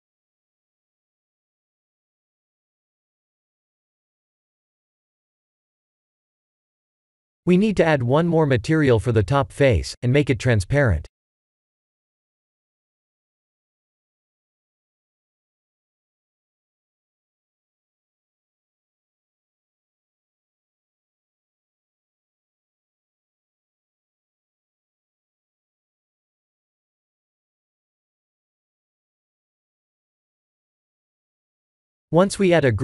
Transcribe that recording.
We need to add one more material for the top face, and make it transparent. Once we add a